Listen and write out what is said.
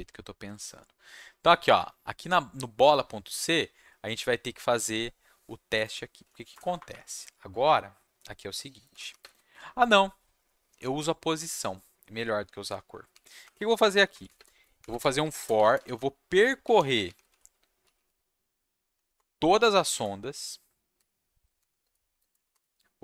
jeito que eu estou pensando. Então aqui, ó, aqui no bola.c, a gente vai ter que fazer o teste aqui. O que acontece? Agora, aqui é o seguinte. Ah, não. Eu uso a posição. É melhor do que usar a cor. O que eu vou fazer aqui? Eu vou fazer um for. Eu vou percorrer todas as sondas.